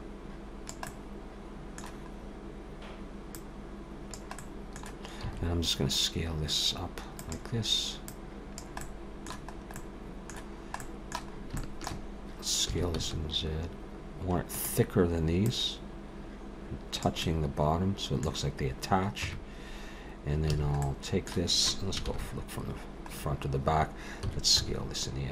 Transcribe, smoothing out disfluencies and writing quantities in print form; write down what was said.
And I'm just going to scale this up like this. Let's scale this in Z. I want it thicker than these, touching the bottom so it looks like they attach. And then I'll take this, let's go look from the front to the back. Let's scale this in the